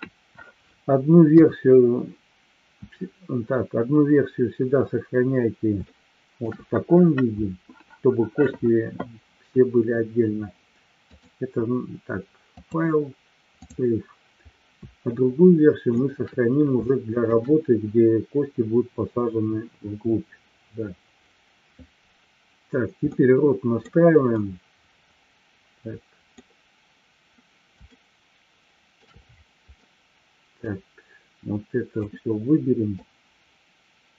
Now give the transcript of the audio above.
Одну версию всегда сохраняйте вот в таком виде, чтобы кости все были отдельно. Это так, файл, сейв. А другую версию мы сохраним уже для работы, где кости будут посажены вглубь. Да. Так, теперь рот настраиваем. Так, вот это все выберем.